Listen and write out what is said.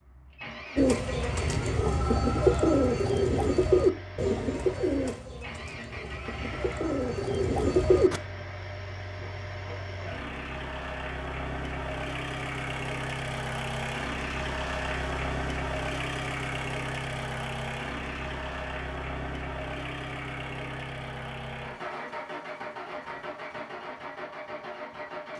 (no speech)